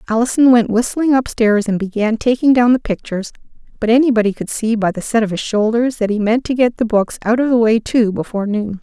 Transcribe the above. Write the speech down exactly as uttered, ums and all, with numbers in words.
Allison went whistling upstairs and began taking down the pictures, but anybody could see by the set of his shoulders that he meant to get the books out of the way too before noon.